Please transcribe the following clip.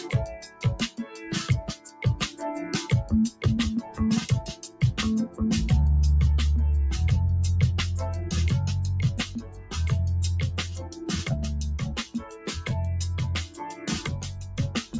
(no speech)